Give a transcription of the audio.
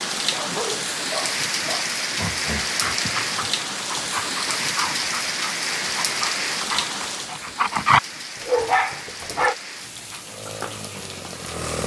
(no speech)